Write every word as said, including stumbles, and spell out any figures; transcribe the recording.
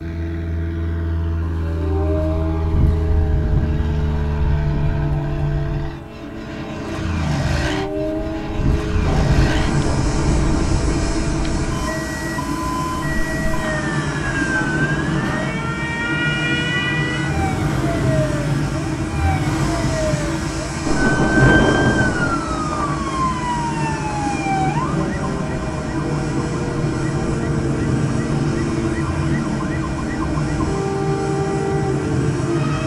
(no speech)